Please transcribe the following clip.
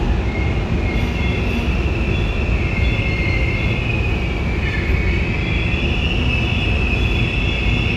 (no speech)